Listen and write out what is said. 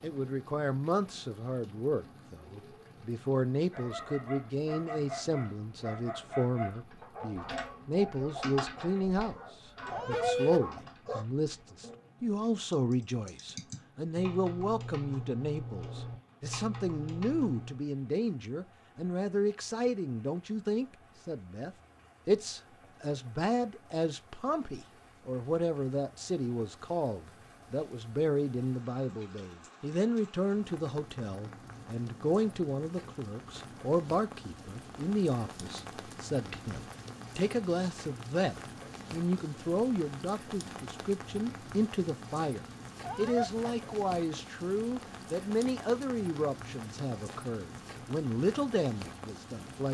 It would require months of hard work, though, before Naples could regain a semblance of its former beauty. Naples was cleaning house, but slowly and listlessly. You also rejoice, and they will welcome you to Naples. It's something new to be in danger, and rather exciting, don't you think? Said Beth. It's as bad as Pompeii, or whatever that city was called that was buried in the Bible days. He then returned to the hotel, and going to one of the clerks or barkeeper in the office, said to him, "Take a glass of that, and you can throw your doctor's prescription into the fire. It is likewise true that many other eruptions have occurred when little damage was done, like